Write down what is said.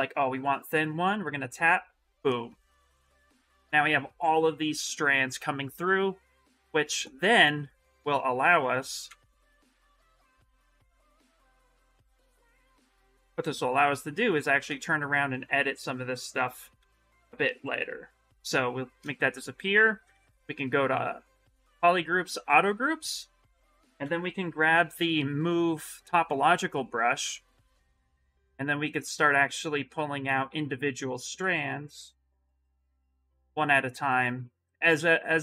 like, oh, we want thin one. We're going to tap. Boom. Now we have all of these strands coming through, which then will allow us... What this will allow us to do is actually turn around and edit some of this stuff a bit later. So we'll make that disappear. We can go to Polygroups, Auto Groups, and then we can grab the Move Topological brush, and then we could start actually pulling out individual strands one at a time as